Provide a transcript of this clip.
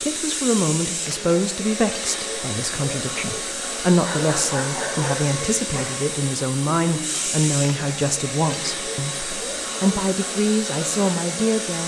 Kit was for a moment disposed to be vexed by this contradiction, and not the less so from having anticipated it in his own mind, and knowing how just it was. And by degrees I saw my dear girl